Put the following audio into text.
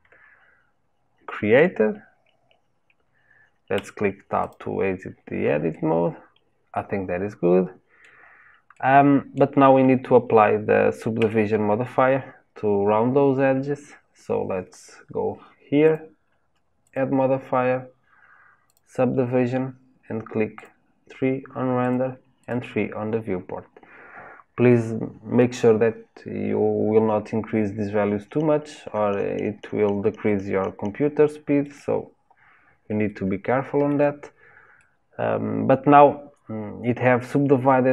created. Let's click tab to exit the edit mode. I think that is good. But now we need to apply the subdivision modifier to round those edges. So let's go here, add modifier, subdivision, and click 3 on render and 3 on the viewport. Please make sure that you will not increase these values too much, or it will decrease your computer speed, so you need to be careful on that. But now it have subdivided